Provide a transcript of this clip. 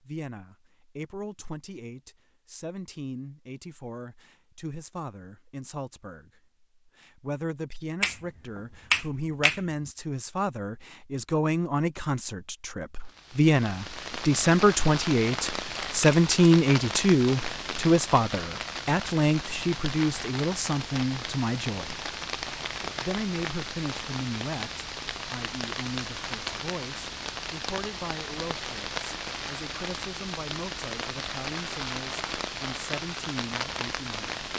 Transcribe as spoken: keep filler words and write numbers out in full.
(Vienna, April twenty-eighth, seventeen eighty-four, to his father, in Salzburg. Whether the pianist Richter, whom he recommends to his father, is going on a concert trip.) (Vienna, December twenty-eighth, seventeen eighty-two, to his father. At length she produced a little something to my joy. Then I made her finish the minuet, that is only the first voice, recorded by Rochlitz as a criticism by Mozart of Italian singers in seventeen eighty-nine.